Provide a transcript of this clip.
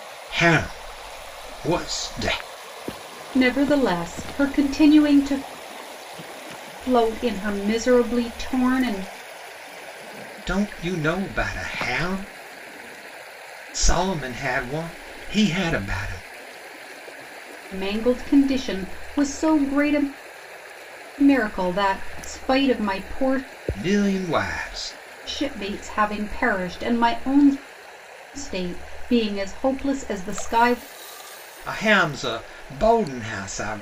Hannah, what's that? Nevertheless, her continuing to float in her miserably torn and... Don't you know about a hound? Solomon had one. He had about it. Mangled condition was so great a miracle that, in spite of my poor million wives, shipmates having perished, and my own state being as hopeless as the sky. A hound's a boarding house, I've